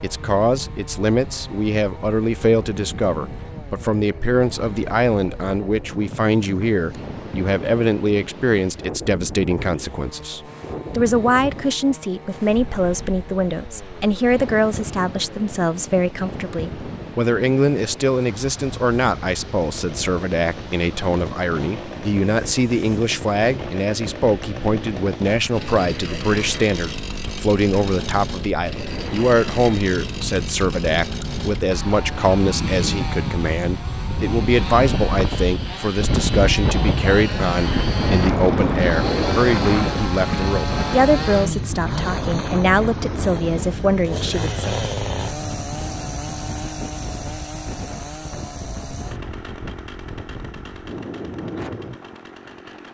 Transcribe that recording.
Its cause, its limits, we have utterly failed to discover, but from the appearance of the island on which we find you here, you have evidently experienced its devastating consequences. There was a wide cushioned seat with many pillows beneath the windows, and here the girls established themselves very comfortably. Whether England is still in existence or not, I suppose, said Servadac in a tone of irony. Do you not see the English flag? And as he spoke, he pointed with national pride to the British standard floating over the top of the island. You are at home here, said Servadac, with as much calmness as he could command. It will be advisable, I think, for this discussion to be carried on in the open air, and hurriedly he left the room. The other girls had stopped talking, and now looked at Sylvia as if wondering what she would say.